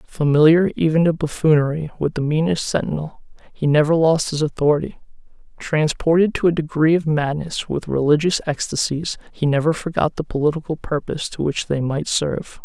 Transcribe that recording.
Familiar even to buffoonery with the meanest sentinel, he never lost his authority. Transported to a degree of madness with religious ecstasies, he never forgot the political purpose to which they might serve.